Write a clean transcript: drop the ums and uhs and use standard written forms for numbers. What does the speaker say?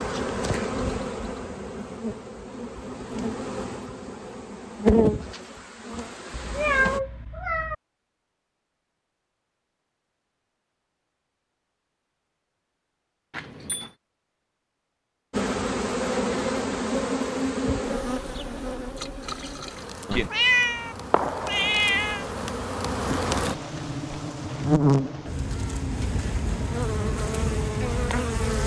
(no speech)